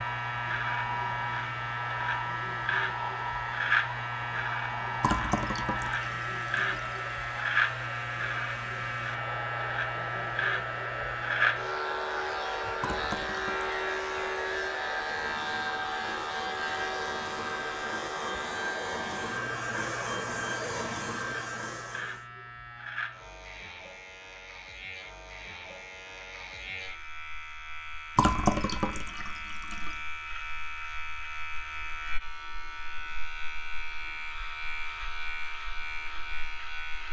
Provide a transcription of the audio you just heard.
(no speech)